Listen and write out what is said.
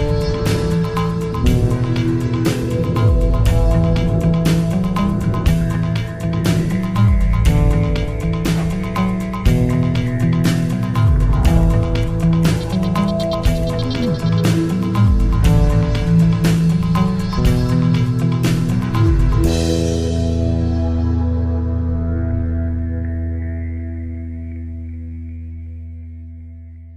(no speech)